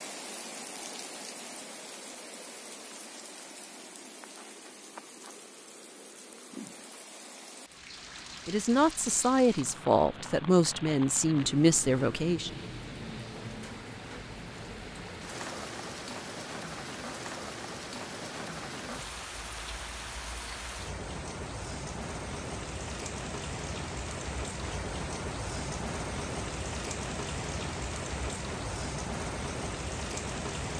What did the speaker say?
It is not society's fault that most men seem to miss their vocation.